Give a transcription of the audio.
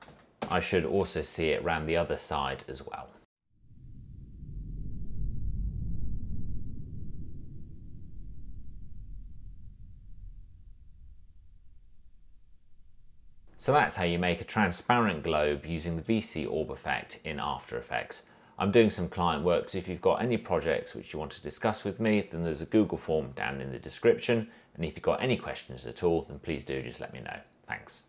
I should also see it round the other side as well. So that's how you make a transparent globe using the VC Orb effect in After Effects. I'm doing some client work, so if you've got any projects which you want to discuss with me, then there's a Google form down in the description. And if you've got any questions at all, then please do just let me know. Thanks.